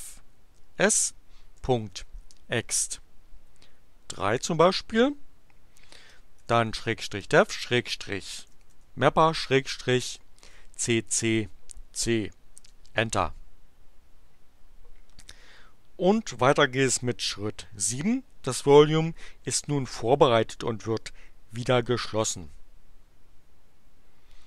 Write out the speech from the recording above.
fs.ext3 zum Beispiel, dann /dev /mapper /ccc, Enter. Und weiter geht es mit Schritt 7. Das Volume ist nun vorbereitet und wird wieder geschlossen.